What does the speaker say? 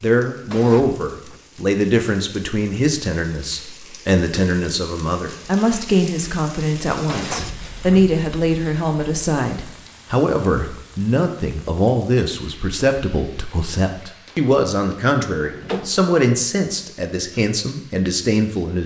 There, moreover, lay the difference between his tenderness and the tenderness of a mother. I must gain his confidence at once. Anita had laid her helmet aside. However, nothing of all this was perceptible to Cosette. She was, on the contrary, somewhat incensed at this handsome and disdainful